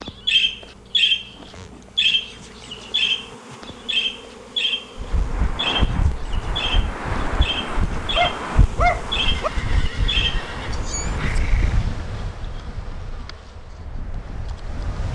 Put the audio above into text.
(no speech)